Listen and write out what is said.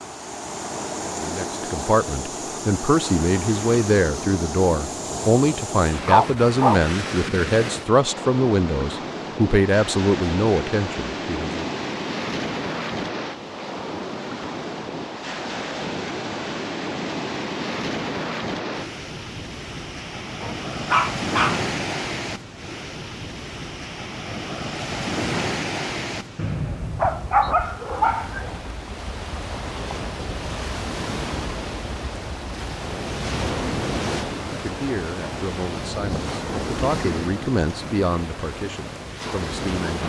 the next compartment, and Percy made his way there through the door, only to find half a dozen men with their heads thrust from the windows, who paid absolutely no attention to his... After a moment's silence, the talking recommenced beyond the partition, from the steam engine